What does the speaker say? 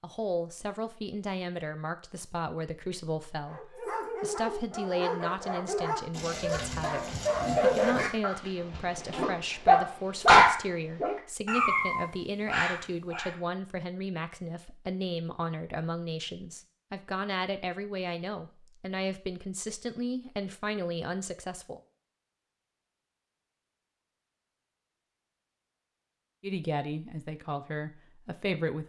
A hole, several feet in diameter, marked the spot where the crucible fell. The stuff had delayed not an instant in working its havoc. He could not fail to be impressed afresh by the forceful exterior, significant of the inner attitude which had won for Henry Maxineff a name honored among nations. I've gone at it every way I know, and I have been consistently and finally unsuccessful. Giddy Gaddy, as they called her, a favorite with